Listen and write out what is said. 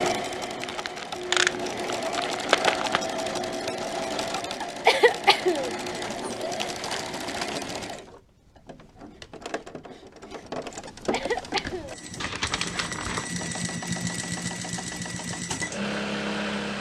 (no speech)